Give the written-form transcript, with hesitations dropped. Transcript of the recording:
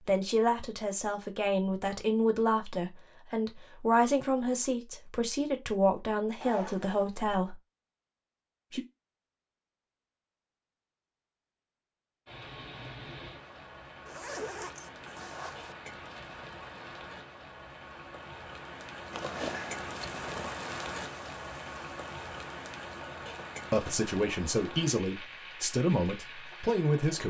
Then she laughed at herself again with that inward laughter, and, rising from her seat, proceeded to walk down the hill to the hotel. Up the situation so easily, stood a moment, playing with his